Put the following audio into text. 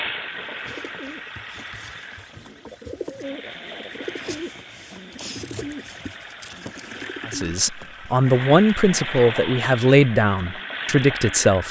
On the one principle that we have laid down, contradict itself.